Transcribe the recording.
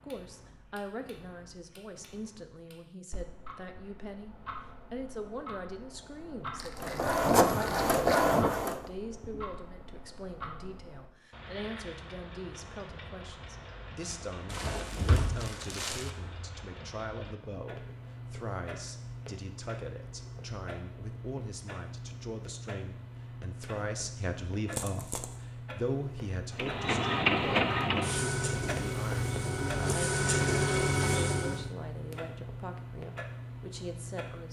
Of course, I recognized his voice instantly when he said, "That you, Penny?" And it's a wonder I didn't scream, said Penny, dazed bewilderment to explain in detail, an answer to Dundee's pelting questions. This done, he went down to the pavement to make trial of the bow. Thrice did he tug at it, trying with all his might to draw the string, and thrice he had to leave off, though he had hoped the string would shoot the iron. He lighted the electrical pocket lamp, which he had set on his